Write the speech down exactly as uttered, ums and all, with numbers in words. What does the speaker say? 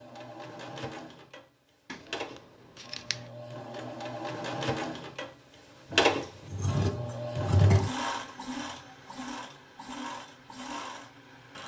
(no speech)